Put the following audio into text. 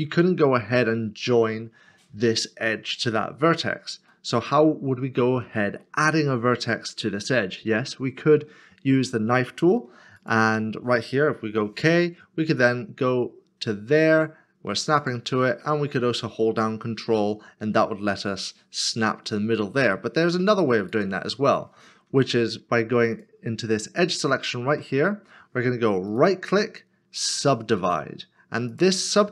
you couldn't go ahead and join this edge to that vertex. So how would we go ahead adding a vertex to this edge? Yes, we could use the knife tool, and right here, if we go K, we could then go to there, we're snapping to it, and we could also hold down Control, and that would let us snap to the middle there. But there's another way of doing that as well, which is by going into this edge selection right here. We're going to go right click, subdivide, and this subdivide